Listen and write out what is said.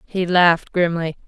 He laughed grimly.